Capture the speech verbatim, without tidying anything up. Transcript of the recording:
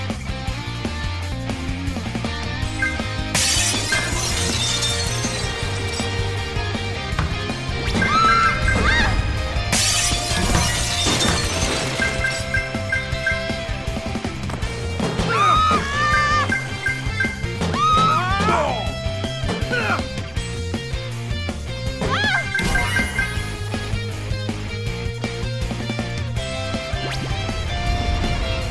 (no speech)